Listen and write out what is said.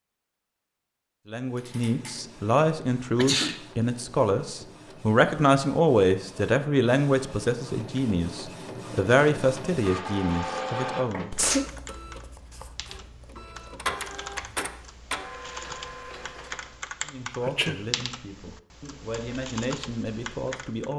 Language needs lies in truth in its scholars, who recognizing always that every language possesses a genius, a very fastidious genius of its own. In thoughts of living people, where the imagination may be thought to be all